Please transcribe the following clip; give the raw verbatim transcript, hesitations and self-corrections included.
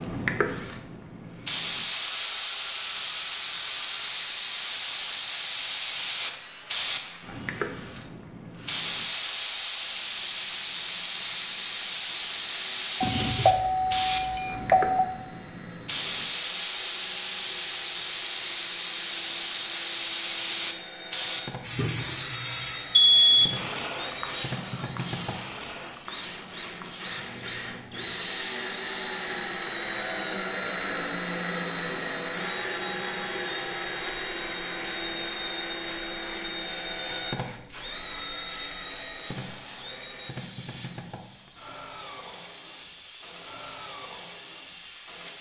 (no speech)